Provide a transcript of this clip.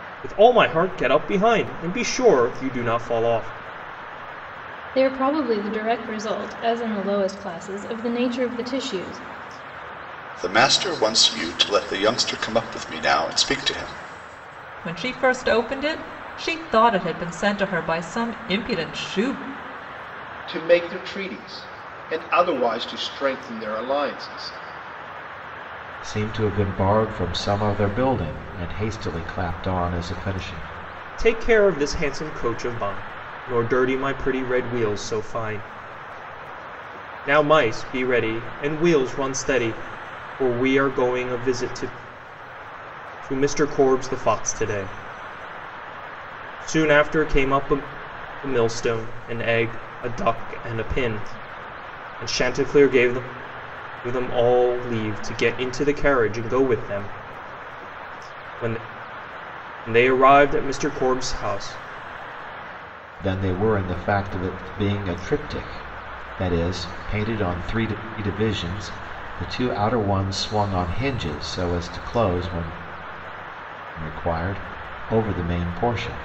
With all my heart, get up behind, and be sure you do not fall off. They are probably the direct result, as in the lowest classes, of the nature of the tissues. The master wants you to let the youngster come up with me now and speak to him. When she first opened it, she thought it had been sent to her by some impudent shoe. To make their treaties, and otherwise to strengthen their alliances. Seemed to have been borrowed from some other building, and hastily clapped on as a finishing. Take care of this handsome coach of mine, nor dirty my pretty red wheels so fine. Now, mice, be ready, and wheels run steady, for we are going a visit to Mr. Korbes the Fox today. Soon after came up a millstone, an egg, a duck, and a pin, and Chanticleer gave them all leave to get into the carriage and go with them. When they arrived at Mr. Korbes' house, then they were in the fact of it being a triptych, that is, painted on 3 divisions, the 2 outer ones swung on hinges so as to close when required over the main portion.